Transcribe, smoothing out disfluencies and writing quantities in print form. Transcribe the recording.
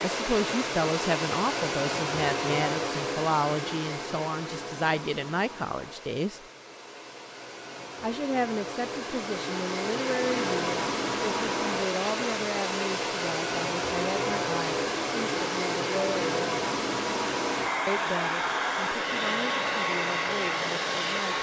I suppose you fellows have an awful dose of mathematics and philology and so on, just as I did in my college days." "I should have an accepted position in a literary review if you conveyed all the other avenues to life on which I had my eye instantly in the Royal Road," wrote Babbitt, and pictured on his tedium of waiting which was my